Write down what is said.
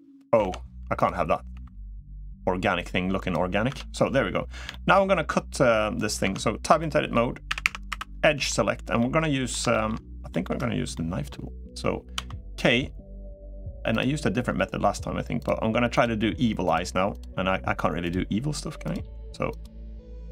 Oh, I can't have that organic thing looking organic. So there we go. Now I'm going to cut this thing. So type into edit mode, edge select, and we're going to use, I think we're going to use the knife tool. So K, and I used a different method last time, I think, but I'm going to try to do evil eyes now. And I can't really do evil stuff, can I? So